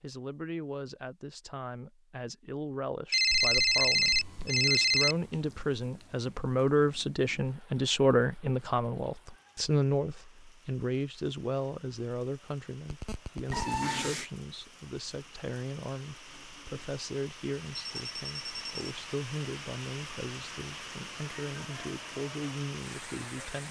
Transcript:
His liberty was at this time as ill-relished by the Parliament, and he was thrown into prison as a promoter of sedition and disorder in the Commonwealth. In the north, enraged as well as their other countrymen against the usurpations of the sectarian army, professed their adherence to the king, but were still hindered by many prejudices from entering into a cordial union with his lieutenant.